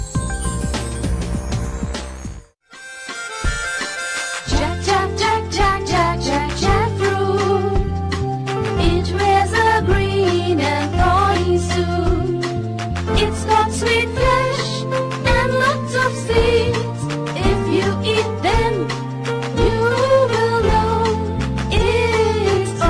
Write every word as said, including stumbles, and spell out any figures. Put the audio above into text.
(no speech)